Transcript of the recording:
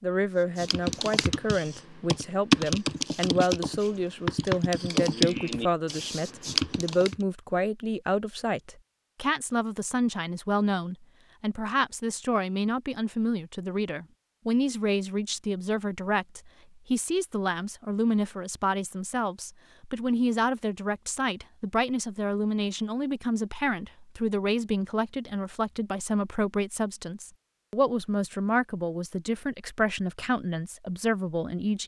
The river had now quite a current, which helped them, and while the soldiers were still having their joke with Father de Smet, the boat moved quietly out of sight. Kat's love of the sunshine is well known, and perhaps this story may not be unfamiliar to the reader. When these rays reach the observer direct, he sees the lamps, or luminiferous bodies themselves, but when he is out of their direct sight, the brightness of their illumination only becomes apparent through the rays being collected and reflected by some appropriate substance. What was most remarkable was the different expression of countenance observable in each